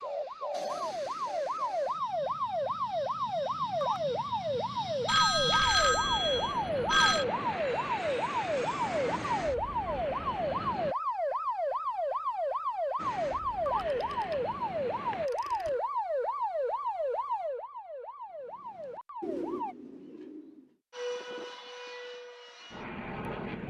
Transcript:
(no speech)